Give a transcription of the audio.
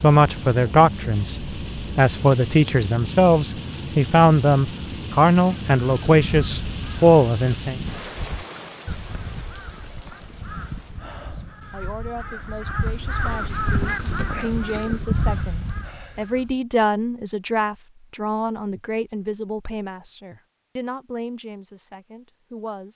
So much for their doctrines. As for the teachers themselves, he found them carnal and loquacious, full of insane. I order of His Most Gracious Majesty, King James II, every deed done is a draft drawn on the great invisible paymaster. He did not blame James II, who was,